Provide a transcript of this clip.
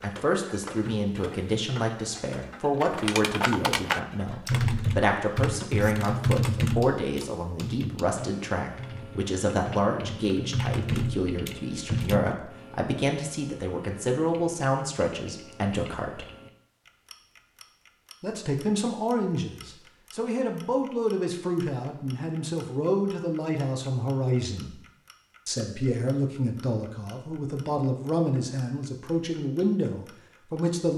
At first, this threw me into a condition like despair, for what we were to do I did not know. But after persevering on foot for 4 days along the deep rusted track, which is of that large gauge type peculiar to Eastern Europe, I began to see that there were considerable sound stretches, and took heart. Let's take them some oranges. So he had a boatload of his fruit out and had himself rowed to the lighthouse on the horizon, said Pierre, looking at Dólokhov, who with a bottle of rum in his hand was approaching the window from which the